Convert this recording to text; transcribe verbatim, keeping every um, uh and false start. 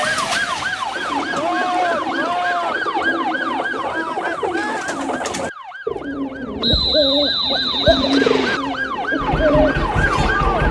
(no speech)